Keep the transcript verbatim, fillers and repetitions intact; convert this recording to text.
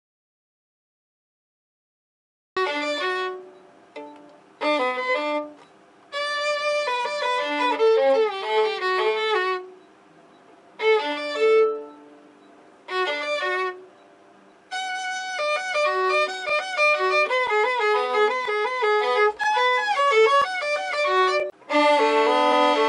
(no speech)